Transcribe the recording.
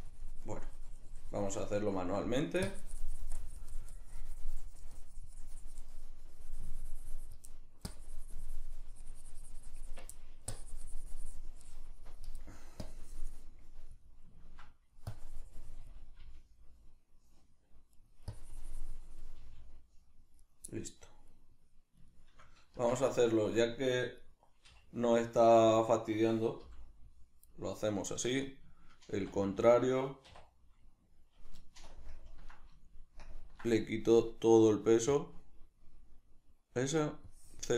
Bueno, vamos a hacerlo manualmente. Listo. Vamos a hacerlo, ya que no está fastidiando, lo hacemos así, el contrario, le quito todo el peso, esa